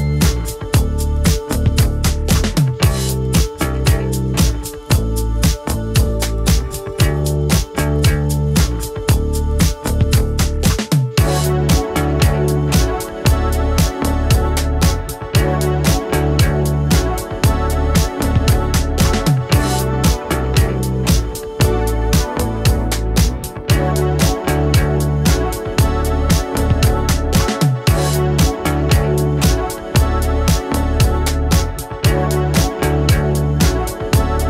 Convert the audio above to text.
(no speech)